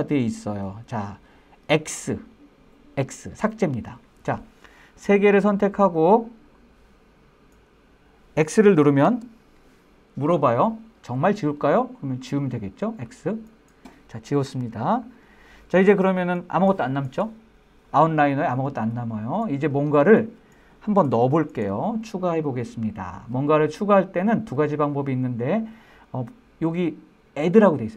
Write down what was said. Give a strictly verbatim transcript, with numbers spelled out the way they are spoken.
되어 있어요. 자, X, X 삭제입니다. 자, 세 개를 선택하고 X를 누르면 물어봐요. 정말 지울까요? 그러면 지우면 되겠죠? X. 자, 지웠습니다. 자, 이제 그러면은 아무것도 안 남죠? 아웃라이너에 아무것도 안 남아요. 이제 뭔가를 한번 넣어 볼게요. 추가해 보겠습니다. 뭔가를 추가할 때는 두 가지 방법이 있는데 어, 여기 add라고 되어 있어요.